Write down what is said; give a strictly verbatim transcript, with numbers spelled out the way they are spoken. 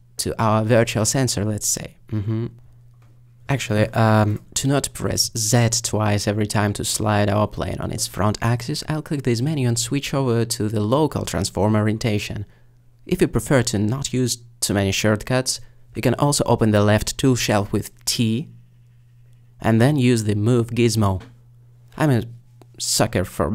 to our virtual sensor, let's say. Mm-hmm. Actually, um, to not press Z twice every time to slide our plane on its front axis, I'll click this menu and switch over to the local transform orientation. If you prefer to not use too many shortcuts, you can also open the left tool shelf with T and then use the Move gizmo. I'm a sucker for